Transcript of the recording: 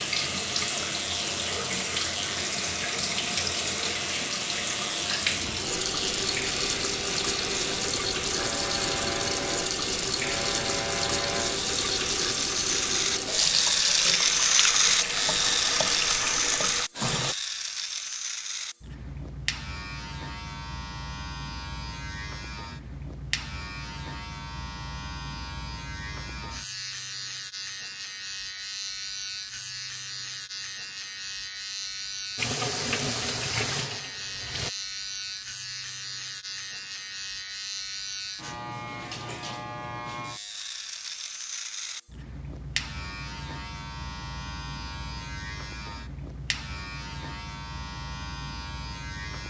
(no speech)